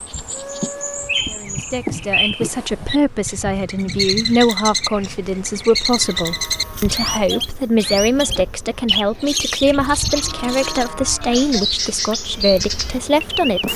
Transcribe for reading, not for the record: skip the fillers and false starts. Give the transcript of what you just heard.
Miss Dexter, and with such a purpose as I had in view, no half-confidences were possible. And to hope that Miserrimus Dexter can help me to clear my husband's character of the stain which the Scotch verdict has left on it.